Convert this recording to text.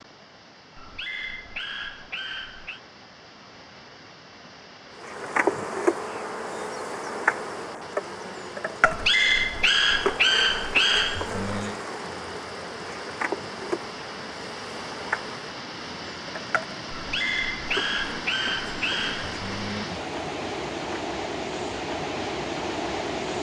(no speech)